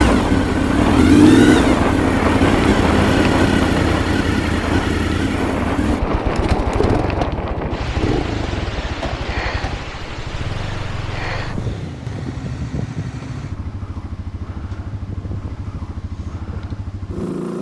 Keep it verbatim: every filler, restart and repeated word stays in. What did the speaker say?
(no speech)